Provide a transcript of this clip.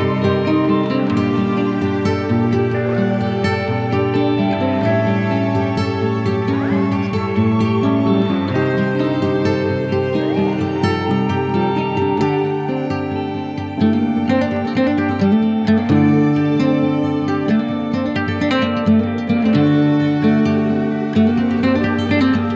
(no speech)